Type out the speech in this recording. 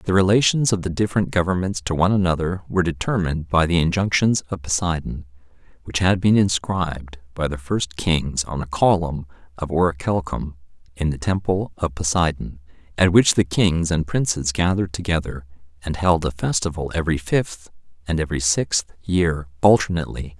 The relations of the different governments to one another were determined by the injunctions of Poseidon, which had been inscribed by the first kings on a column of orichalcum in the temple of Poseidon, at which the kings and princes gathered together and held a festival every 5th and every 6th year alternately.